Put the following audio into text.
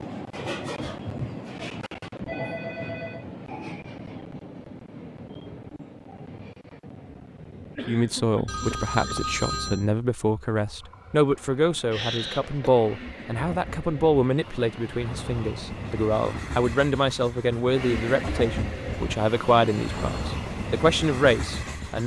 Humid soil, which perhaps its shots had never before caressed. No, but Fragoso had his cup and ball, and how that cup and ball were manipulated between his fingers. The Graal. I would render myself again worthy of the reputation which I have acquired in these parts. The question of race,